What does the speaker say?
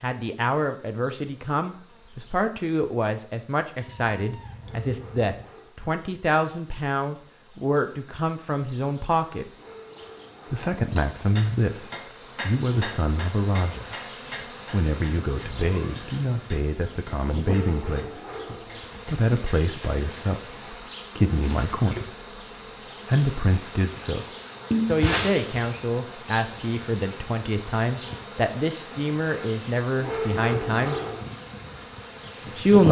Had the hour of adversity come, Passepartout was as much excited as if the 20,000 pounds were to come from his own pocket. The second maxim is this: you are the son of a Raja. Whenever you go to bathe, do not bathe at the common bathing place, but at a place by yourself. Give me my coin. And the prince did so. So you say, Counsel, asked he for the 20th time, that this steamer is never behind time? She will